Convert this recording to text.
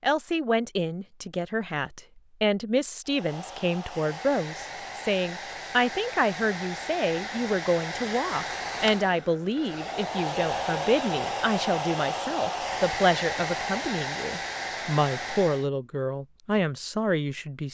Elsie went in to get her hat, and Miss Stevens came toward Rose, saying, "I think I heard you say you were going to walk, and I believe if you don't forbid me, I shall do myself the pleasure of accompanying you." "My poor little girl, I am sorry you should be